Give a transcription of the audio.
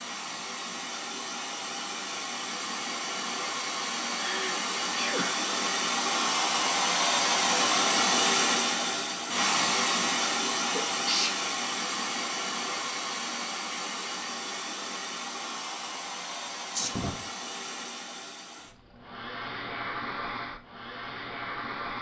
(no speech)